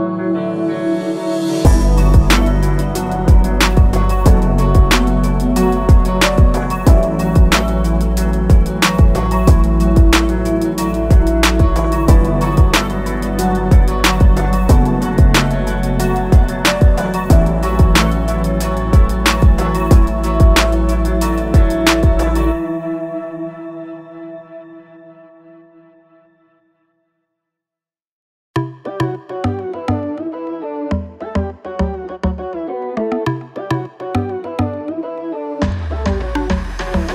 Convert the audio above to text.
(no speech)